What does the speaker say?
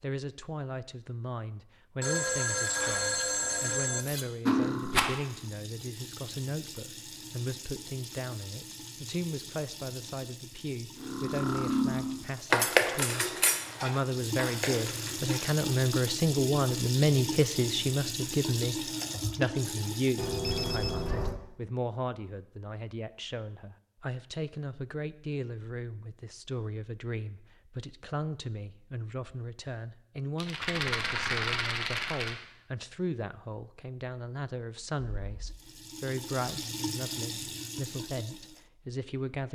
There is a twilight of the mind when all things are strange, and when the memory is only beginning to know that it has got a notebook and must put things down in it. The tomb was close by the side of the pew, with only a flagged passage between. My mother was very good, but I cannot remember a single one of the many kisses she must have given me. Nothing from you, I muttered, with more hardihood than I had yet shown her. I have taken up a great deal of room with this story of a dream, but it clung to me and would often return. In one corner of the ceiling there was a hole, and through that hole came down a ladder of sun rays, very bright and lovely, little bent, as if you were gathering